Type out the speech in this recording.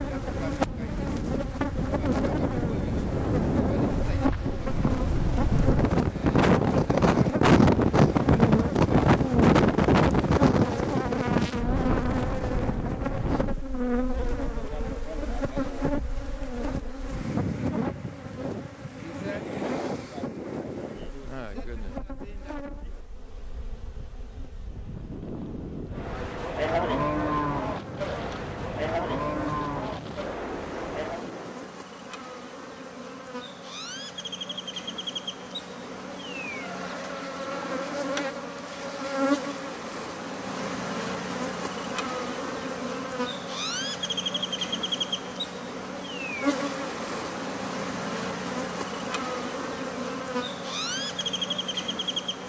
(no speech)